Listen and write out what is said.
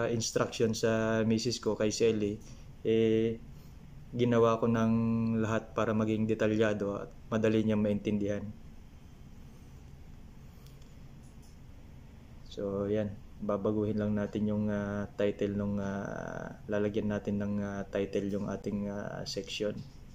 instruction sa misis ko kay Sally, ginawa ko ng lahat para maging detalyado at madali niyang maintindihan. So yan, babaguhin lang natin yung title nung lalagyan natin ng title yung ating section.